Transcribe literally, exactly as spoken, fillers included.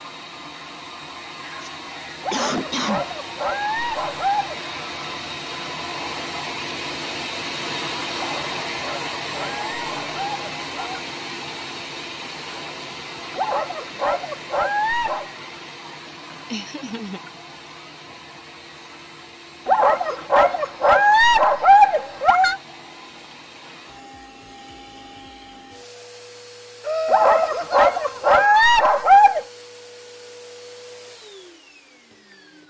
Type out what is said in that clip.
(no speech)